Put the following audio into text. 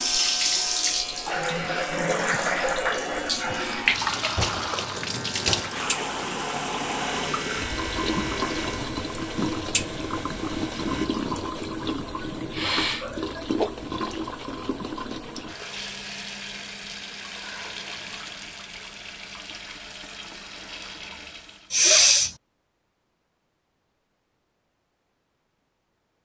(no speech)